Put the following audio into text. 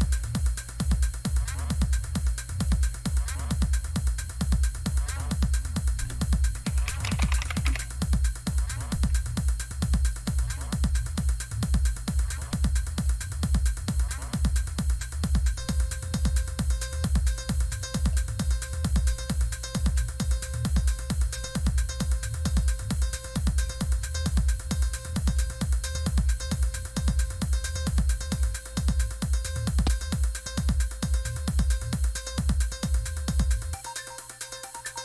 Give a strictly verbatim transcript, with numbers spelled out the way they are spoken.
(no speech)